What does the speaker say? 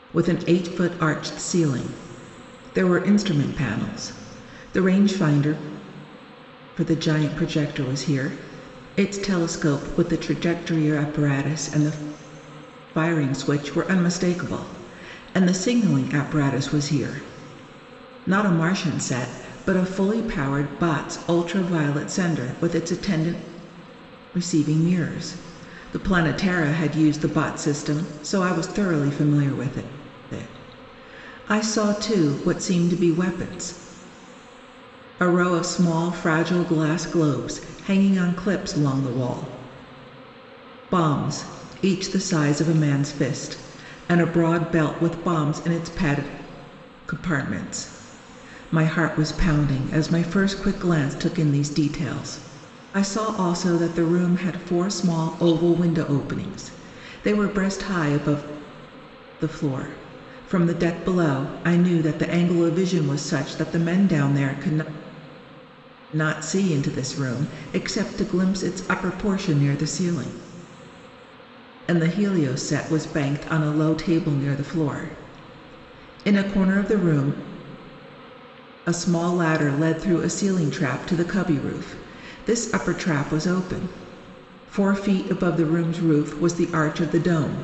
with an 8-foot arched ceiling. There were instrument panels. The rangefinder for the giant projector was here, its telescope with the trajectory apparatus and the firing switch were unmistakable, and the signaling apparatus was here. Not a Martian set, but a fully powered BOTS ultraviolet sender with its attendant receiving mirrors. The Planetara had used the BOTS system, so I was thoroughly familiar with it. I saw, too, what seemed to be weapons. A row of small, fragile glass globes hanging on clips along the wall. Bombs, each the size of a man's fist, and a broad belt with bombs in its padded compartments. My heart was pounding as my first quick glance took in these details. I saw also that the room had 4 small oval window openings. They were breast high above the floor. From the deck below, I knew that the angle of vision was such that the men down there could not see into this room except to glimpse its upper portion near the ceiling. And the Helios set was banked on a low table near the floor. In a corner of the room, a small ladder led through a ceiling trap to the cubby roof. This upper trap was open. 4 feet above the room's roof was the arch of the dome.